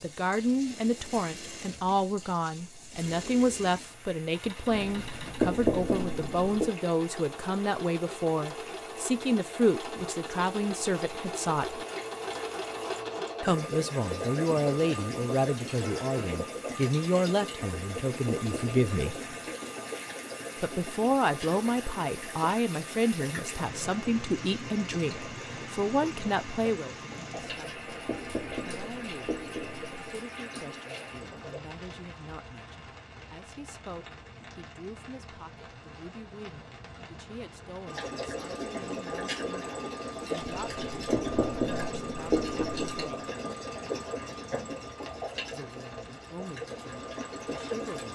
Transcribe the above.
The garden and the torrent and all were gone, and nothing was left but a naked plain covered over with the bones of those who had come that way before, seeking the fruit which the traveling servant had sought. Come, Isvon, though you are a lady, or rather because you are one, give me your left hand in token that you forgive me. But before I blow my pipe, I and my friend here must have something to eat and drink, for one cannot play with. As he spoke, he drew from his pocket the ruby ring which he had stolen from the side and dropped it into the captain's head. The shivering